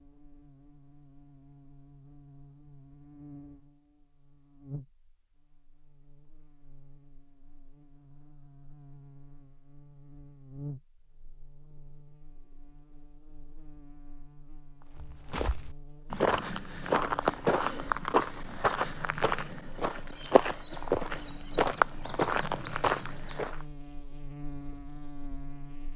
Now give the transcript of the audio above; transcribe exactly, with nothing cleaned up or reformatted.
(no speech)